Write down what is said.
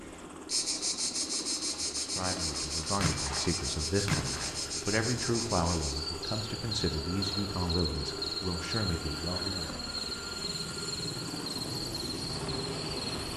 Privacy is regarded as the secrets of this one, but every true flower lover who comes to consider these Yukon lilies will surely be well rewarded.